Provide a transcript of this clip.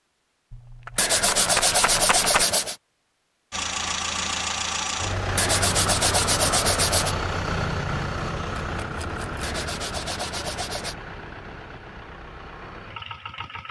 (no speech)